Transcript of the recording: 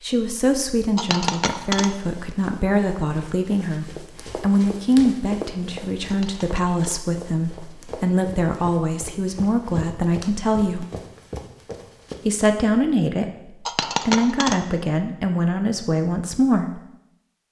She was so sweet and gentle that Fairyfoot could not bear the thought of leaving her, and when the king begged him to return to the palace with him and live there always, he was more glad than I can tell you. He sat down and ate it, and then got up again and went on his way once more.